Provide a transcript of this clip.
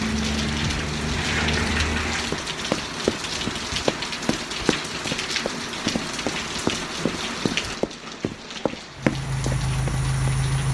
(no speech)